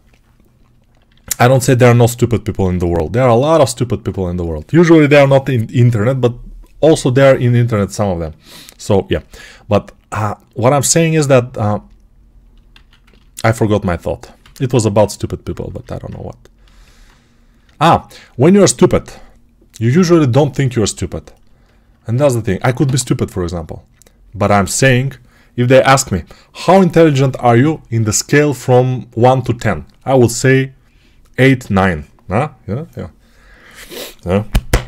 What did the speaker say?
I don't say there are no stupid people in the world. There are a lot of stupid people in the world. Usually they are not in internet, but also they are in internet, some of them. So yeah, but what I'm saying is that I forgot my thought. It was about stupid people, but I don't know what. When you're stupid, you usually don't think you're stupid. And that's the thing. I could be stupid, for example. But I'm saying, if they ask me, how intelligent are you in the scale from 1 to 10? I would say 8, 9. Yeah.